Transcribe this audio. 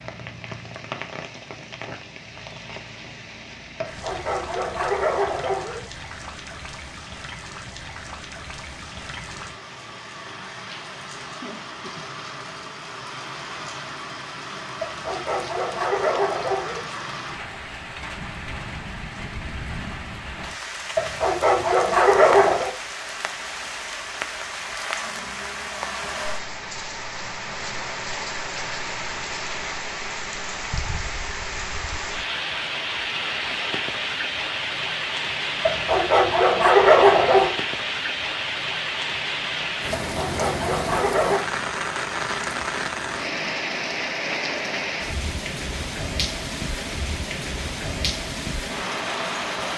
(no speech)